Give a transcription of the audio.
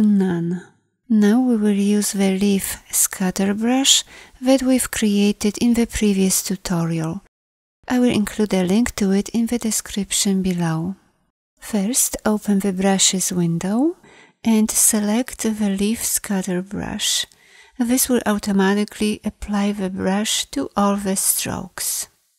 none. Now we will use the leaf scatter brush that we've created in the previous tutorial. I will include a link to it in the description below. First, open the brushes window and select the leaf scatter brush. This will automatically apply the brush to all the strokes.